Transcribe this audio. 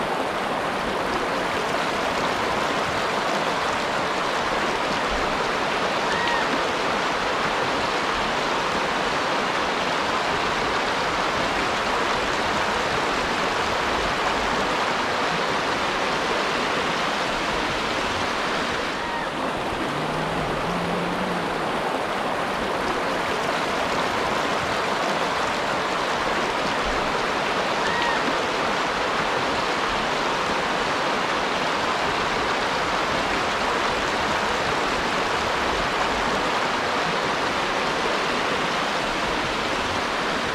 (no speech)